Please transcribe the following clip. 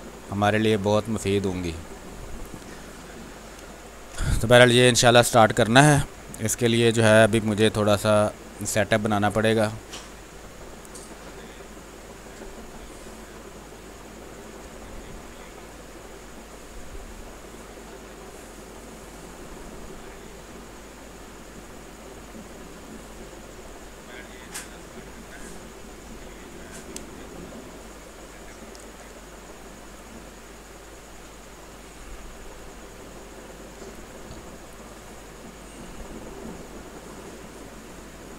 हमारे लिए बहुत मुफीद होंगी। तो बहरहाल ये इंशाल्लाह स्टार्ट करना है। इसके लिए जो है अभी मुझे थोड़ा सा सेटअप बनाना पड़ेगा।